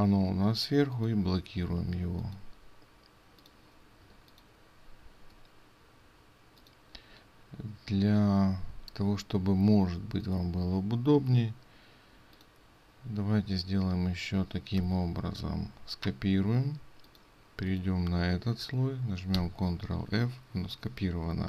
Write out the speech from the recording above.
Оно у нас сверху, и блокируем его. Для того, чтобы, может быть, вам было удобнее, давайте сделаем еще таким образом. Скопируем, перейдем на этот слой, нажмем Ctrl-F, оно скопировано.